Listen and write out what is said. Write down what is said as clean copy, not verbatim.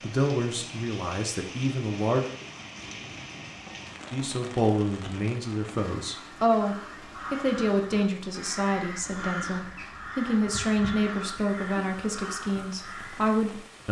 The Delawares realized that even the large be so bold in the domains of their foes. Oh, if they deal with danger to society, said Denzel, thinking his strange neighbor spoke of anarchistic schemes. I would